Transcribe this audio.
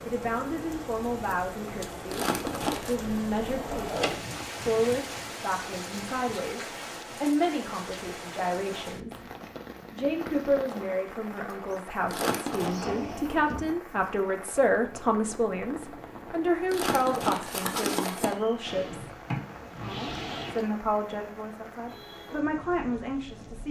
It abounded in formal bows and curtsies, with measured paces, forward, backwards, and sideways, and many complicated gyrations. Jane Cooper was married from her uncle's house at Steventon to Captain, afterwards Sir, Thomas Williams, under whom Charles Austin served in several ships. Is that an apologetic voice outside? But my client was anxious to see